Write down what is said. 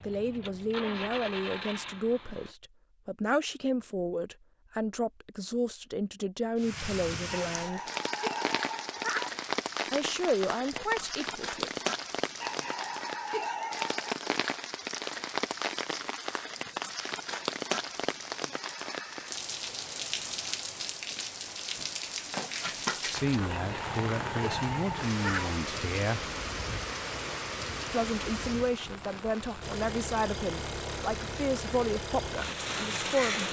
The lady was leaning wearily against the doorpost, but now she came forward and dropped exhausted into the downy pillows of the lounge. "I assure you I am quite equal to it." "Sing out, Cora Tracy, what do you want here?" Pleasant insinuations that went off on every side of him like a fierce volley of popguns, and the score of